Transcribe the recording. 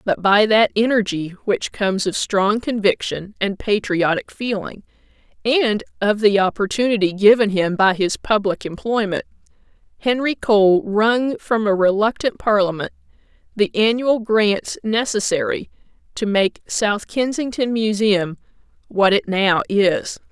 but by that energy which comes of strong conviction and patriotic feeling, and of the opportunity given him by his public employment, Henry Cole wrung from a reluctant Parliament the annual grants necessary to make South Kensington Museum what it now is.